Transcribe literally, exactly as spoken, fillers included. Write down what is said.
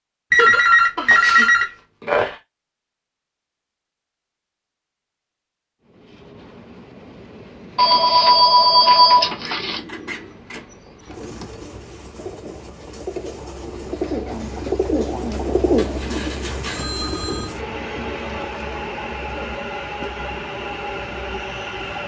(no speech)